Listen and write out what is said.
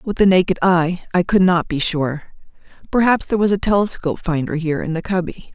With the naked eye, I could not be sure. Perhaps there was a telescope finder here in the cubby.